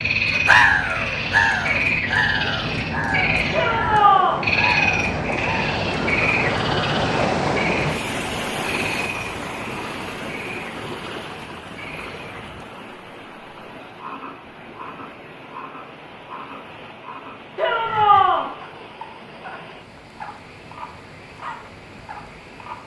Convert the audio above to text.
(no speech)